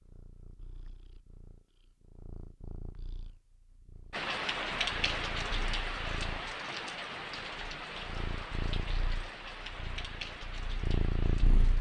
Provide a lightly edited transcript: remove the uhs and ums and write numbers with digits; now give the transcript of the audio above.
(no speech)